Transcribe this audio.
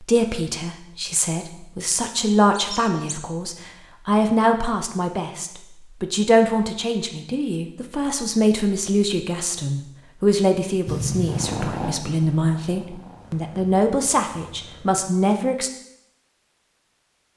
"Dear Peter," she said, "with such a large family, of course, I have now passed my best. But you don't want to change me, do you?" "The verse was made for Miss Lucia Gaston, who is Lady Theobald's niece," replied Miss Belinda mildly. "That the noble savage must never